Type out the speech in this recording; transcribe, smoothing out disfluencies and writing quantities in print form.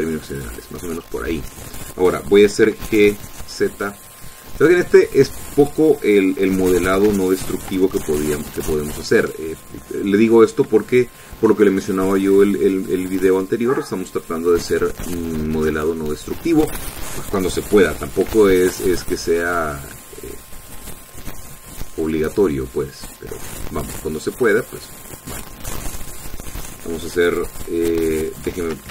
términos generales, más o menos por ahí. Ahora voy a hacer G, Z. Creo que este es poco el modelado no destructivo que podemos hacer. Le digo esto porque, por lo que le mencionaba yo el video anterior, estamos tratando de hacer un modelado no destructivo pues cuando se pueda. Tampoco es que sea obligatorio, pues, pero vamos, cuando se pueda, pues bueno. Vamos a hacer, déjenme